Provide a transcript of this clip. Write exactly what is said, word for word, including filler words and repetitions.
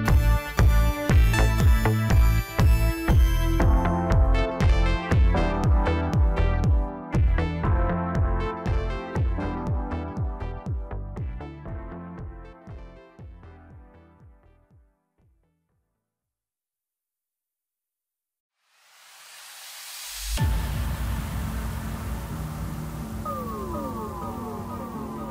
(no speech)